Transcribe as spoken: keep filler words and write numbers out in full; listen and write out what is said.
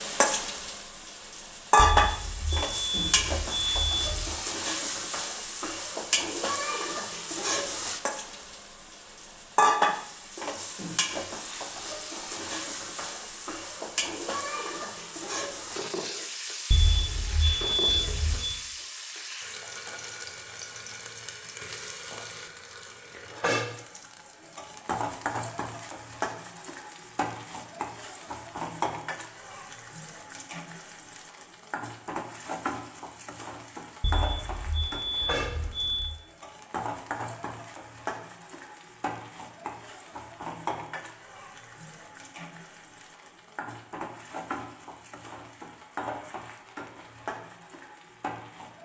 (no speech)